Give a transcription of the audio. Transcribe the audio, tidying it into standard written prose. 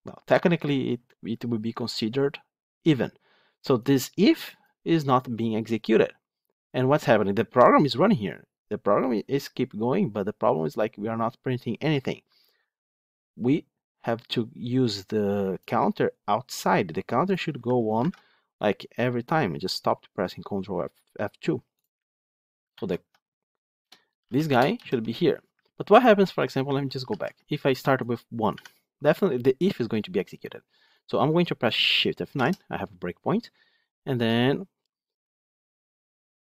Well, technically it will be considered even. So this if is not being executed. And what's happening? The program is running here. The program is keep going, but the problem is like we are not printing anything. We have to use the counter outside. The counter should go on like every time. I just stopped pressing Ctrl F2. So this guy should be here. But what happens, for example, let me just go back. If I start with 1, definitely the if is going to be executed. So I'm going to press Shift F9. I have a breakpoint. And then